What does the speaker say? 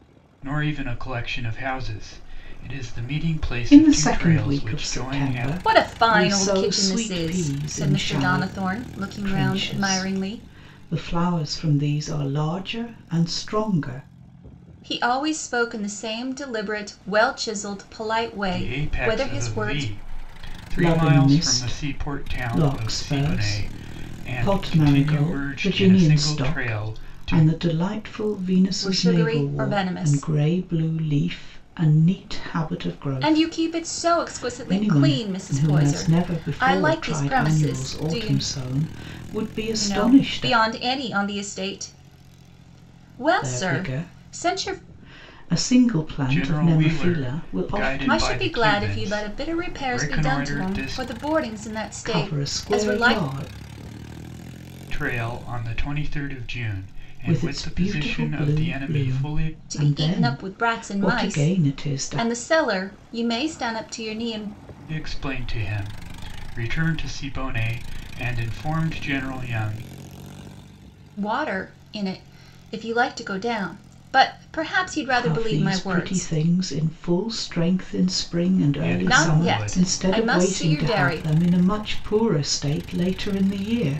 nor even a collection of houses. It is the meeting place in of two trails which join September, what a fine old kitchen this is, said Mr. Donnithorne, looking round admiringly. The flowers from these are larger and stronger. He always spoke in the same deliberate, well-chiseled, polite way, whether his words... 3 miles from the seaport town of Siboney, and pot marigold, Virginian stock, and the delightful Venus's navel-wort and grey-blue leaf and neat habit of growth. And you keep it so exquisitely clean, Mrs. Poyser. I like these premises, do you? Sown, would be astonished beyond any on the estate. Well, sir, since you're... A single plant General of Nemophila will often... I should be glad if you'd let a bit of repairs be done to them, for the boardings in that state, cover a square yard trail on the 23rd of June, and with the position of the enemy fully to be eaten up with rats and mice. And the cellar, you may stand up to your knee and... He explained to him, returned to Siboney, and informed General Young. Water in it, if you like to go down. But perhaps you'd rather believe my words. Pretty things in full strength in spring and early summer, instead of waiting to have them in a much poorer state later in the year.